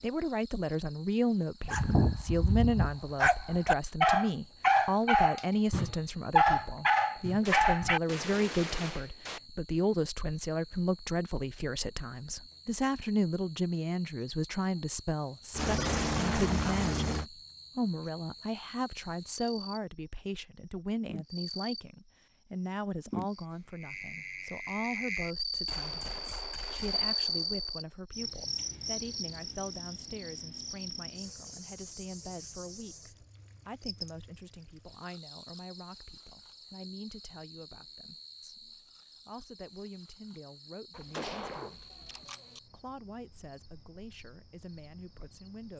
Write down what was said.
They were to write the letters on real notepaper, seal them in an envelope, and address them to me, all without any assistance from other people. The youngest twin sailor was very good-tempered, but the oldest twin sailor can look dreadfully fierce at times. This afternoon little Jimmy Andrews was trying to spell speckle and couldn't manage it. Oh, Marilla, I have tried so hard to be patient and to win Anthony's liking, and now it has all gone for nothing. So all her boasts had come to this. She had actually whipped one of her pupils. That evening I fell downstairs and sprained my ankle and had to stay in bed for a week. I think the most interesting people I know are my rock people, and I mean to tell you about them. Also that William Tyndale wrote the New Testament. Claude White says a glacier is a man who puts in windows.